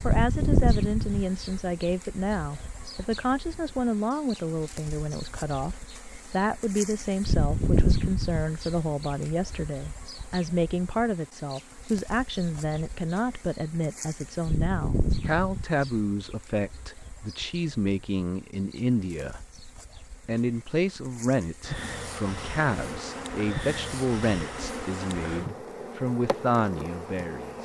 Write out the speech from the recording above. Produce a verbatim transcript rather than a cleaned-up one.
For as it is evident in the instance I gave but now, if the consciousness went along with the little finger when it was cut off, that would be the same self which was concerned for the whole body yesterday, as making part of itself, whose actions then it cannot but admit as its own now. How taboos affect the cheese-making in India, and in place of rennet from calves, a vegetable rennet is made from withania berries.